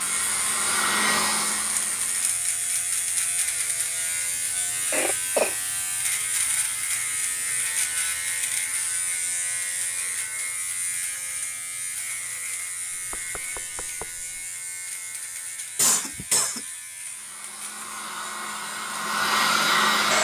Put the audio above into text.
(no speech)